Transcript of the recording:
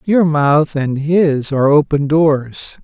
Your mouth and his are open doors.